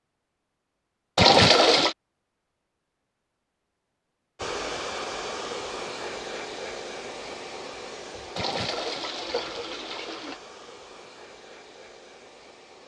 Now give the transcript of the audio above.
(no speech)